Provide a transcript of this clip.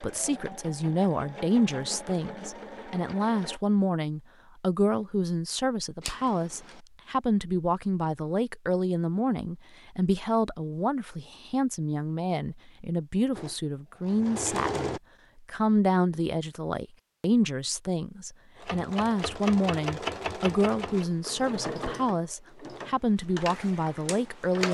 But secrets, as you know, are dangerous things, and at last, one morning, a girl who was in service at the palace happened to be walking by the lake early in the morning and beheld a wonderfully handsome young man in a beautiful suit of green satin come down to the edge of the lake. Dangerous things. And at last, one morning, a girl who was in service at the palace happened to be walking by the lake early